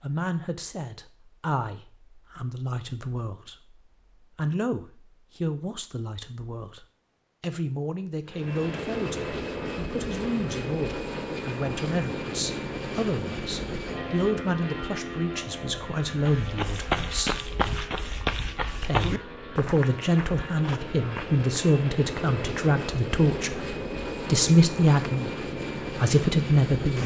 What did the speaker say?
A man had said, "I am the light of the world." And lo, here was the light of the world. Every morning there came an old fellow to him, who put his rooms in order, and went on errands. Otherwise, the old man in the plush breeches was quite alone in the old house. Then, before the gentle hand of him whom the servant had come to drag to the torture, dismissed the agony as if it had never been.